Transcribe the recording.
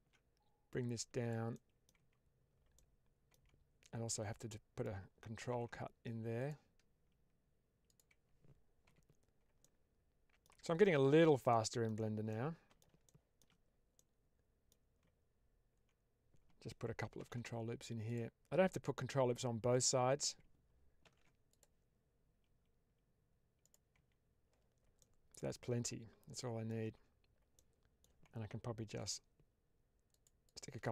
bring this down. I also have to put a control cut in there. So I'm getting a little faster in Blender now. Just put a couple of control loops in here. I don't have to put control loops on both sides. So that's plenty. That's all I need. And I can probably just stick a couple